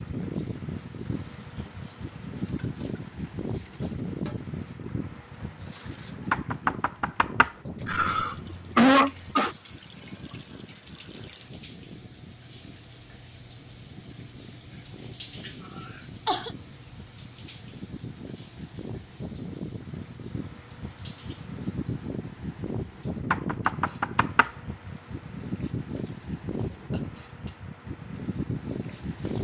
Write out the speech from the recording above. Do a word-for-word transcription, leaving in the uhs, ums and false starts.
(no speech)